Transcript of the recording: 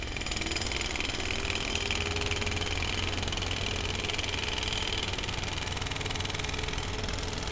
(no speech)